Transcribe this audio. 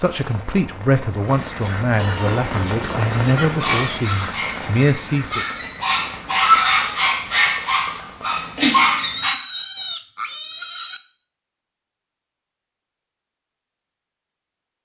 Such a complete wreck of a once strong man as Ralafhan looked I had never before seen. Mere seasick.